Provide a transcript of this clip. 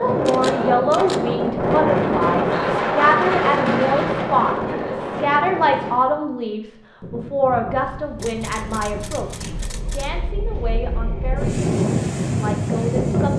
Or yellow-winged butterflies gather at a warm spot, scattered like autumn leaves before a gust of wind at my approach, dancing away on fairy wings like golden sunbeams.